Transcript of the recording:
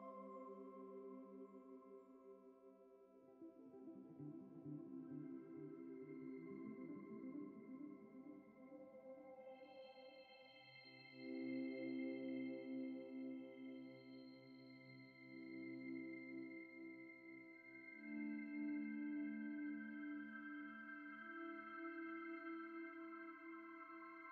(no speech)